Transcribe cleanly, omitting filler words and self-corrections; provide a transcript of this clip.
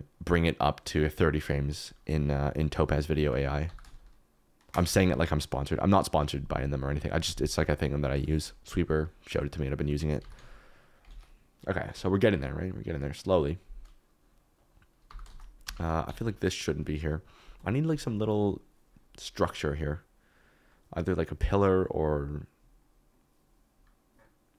bring it up to 30 frames in Topaz Video AI. I'm saying it like I'm sponsored. I'm not sponsored by them or anything. It's like a thing that I use. Sweeper showed it to me and I've been using it. Okay, so we're getting there, right? We're getting there slowly. I feel like this shouldn't be here. I need like some little structure here. Either like a pillar or